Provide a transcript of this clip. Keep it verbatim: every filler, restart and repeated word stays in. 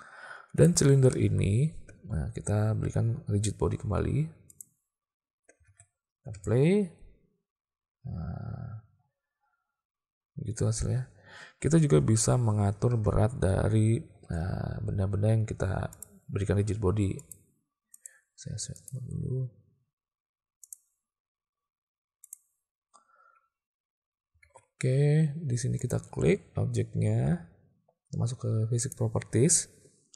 Dan silinder ini, nah kita berikan rigid body kembali. Kita play. Nah, begitu hasilnya. Kita juga bisa mengatur berat dari benda-benda nah, yang kita berikan rigid body. Saya set dulu. Oke, di sini kita klik objeknya, masuk ke basic properties.